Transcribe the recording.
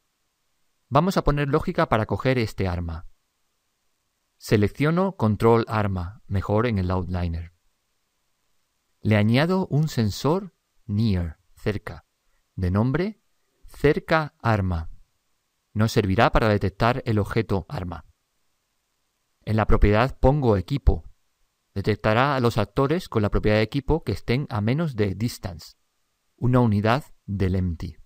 Vamos a poner lógica para coger este arma. Selecciono Control Arma, mejor en el Outliner. Le añado un sensor Near, cerca, de nombre Cerca Arma. Nos servirá para detectar el objeto arma. En la propiedad pongo Equipo. Detectará a los actores con la propiedad de equipo que estén a menos de Distance, una unidad del empty.